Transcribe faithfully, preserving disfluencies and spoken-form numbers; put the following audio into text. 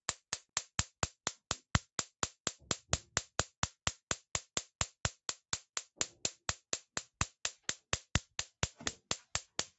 (no speech)